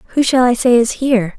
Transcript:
Who shall I say is here?